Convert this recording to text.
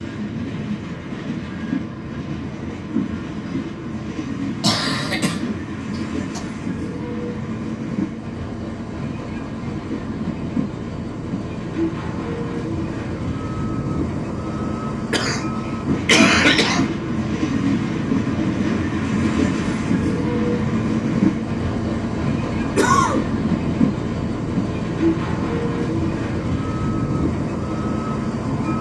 (no speech)